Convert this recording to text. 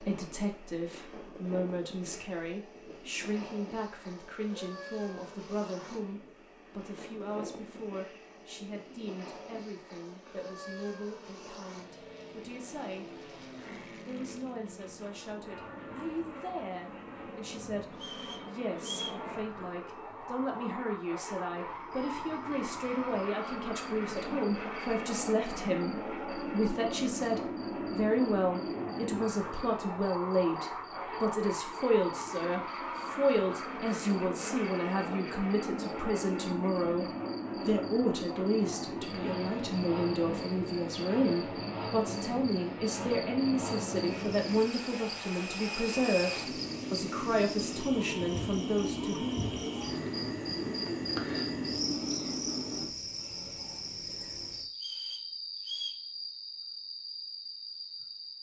"A detective!" murmured Miss Carrie, shrinking back from the cringing form of the brother whom, but a few hours before, she had deemed everything that was noble and kind. "What do you say?" There was no answer, so I shouted, "Are you there?" And she said, "Yes," faint like. "Don't let me hurry you," said I, "but if you agree straight away I can catch Bruce at home, for I've just left him." With that she said, "Very well. It was a plot well laid. But it is foiled, sir. Foiled, as you will see when I have you committed to prison to morrow." "There ought, at least, to be a light in the window of Olivia's room." "But tell me, is there any necessity for that wonderful document to be preserved?" was a cry of astonishment from those to whom